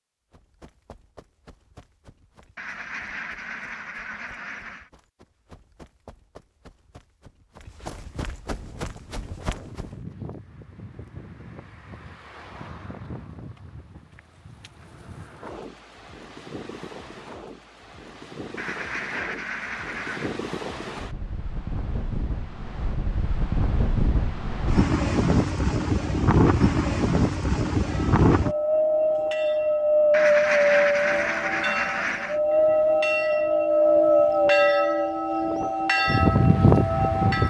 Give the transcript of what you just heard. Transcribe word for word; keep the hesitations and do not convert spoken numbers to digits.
(no speech)